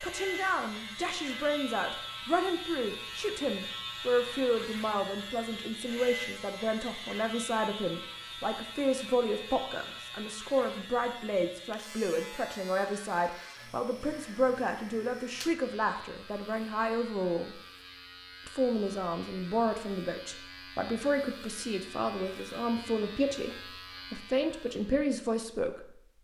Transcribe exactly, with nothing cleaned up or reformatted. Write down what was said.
Cut him down! Dash his brains out! Run him through! Shoot him! were a few of the mild and pleasant insinuations that went off on every side of him, like a fierce volley of popguns, and a score of bright blades flashed blue and threatening on every side, while the prince broke out into a lovely shriek of laughter that rang high over all. It formed in his arms and bore it from the boat, but before he could proceed farther with his arm full of pity, a faint but imperious voice spoke.